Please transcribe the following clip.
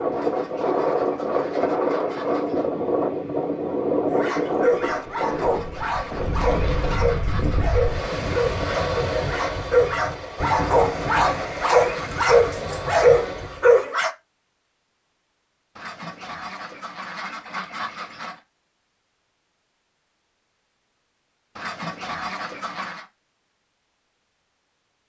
(no speech)